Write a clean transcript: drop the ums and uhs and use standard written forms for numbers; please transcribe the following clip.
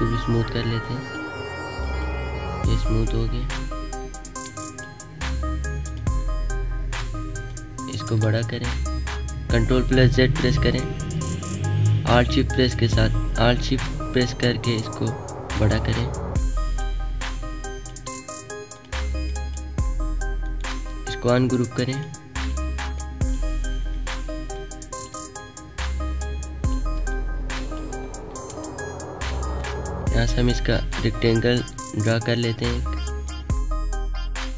Smooth कर लेते हैं। ये स्मूथ हो गया, इसको बड़ा करें, Ctrl+Z प्रेस करें, Alt Shift प्रेस के साथ Alt Shift प्रेस करके इसको बड़ा करें। इसको अनग्रुप करें, यहाँ से हम इसका रेक्टेंगल ड्रा कर लेते हैं।